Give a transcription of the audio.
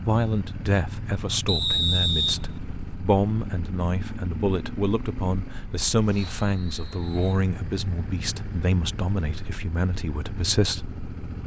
Violent death ever stalked in their midst. Bomb and knife and bullet were looked upon as so many fangs of the roaring abysmal beast they must dominate if humanity were to persist.